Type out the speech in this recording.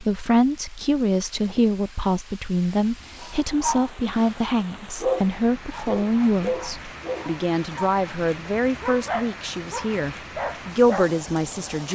The friend, curious to hear what passed between them, hid himself behind the hangings, and heard the following words: "Began to drive her the very first week she was here. Gilbert is my sister